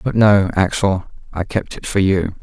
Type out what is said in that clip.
But no, Axel, I kept it for you.